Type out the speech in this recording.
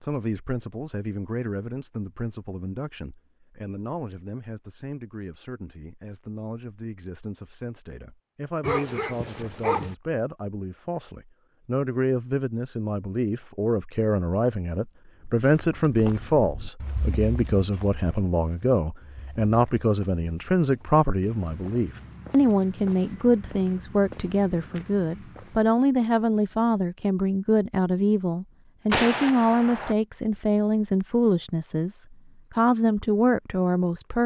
Some of these principles have even greater evidence than the principle of induction, and the knowledge of them has the same degree of certainty as the knowledge of the existence of sense data. If I believe that cause of Darwin is bad, I believe falsely. No degree of vividness in my belief, or of care in arriving at it, prevents it from being false, again because of what happened long ago, and not because of any intrinsic property of my belief. Anyone can make good things work together for good, but only the Heavenly Father can bring good out of evil, and taking all our mistakes and failings and foolishnesses, cause them to work to our most perfect